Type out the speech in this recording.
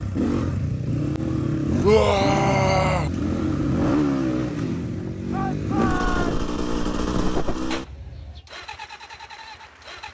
(no speech)